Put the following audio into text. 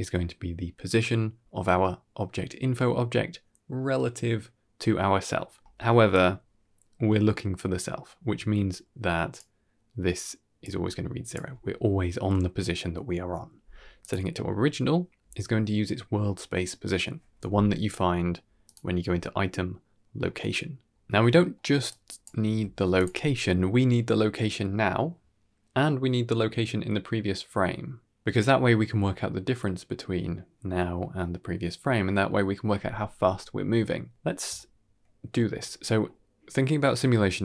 is going to be the position of our object info object relative to our self. However, we're looking for the self, which means that this is always going to read 0. We're always on the position that we are on. Setting it to original is going to use its world space position, the one that you find when you go into item location. Now we don't just need the location, we need the location now, and we need the location in the previous frame, because that way we can work out the difference between now and the previous frame, and that way we can work out how fast we're moving. Let's do this. So thinking about simulation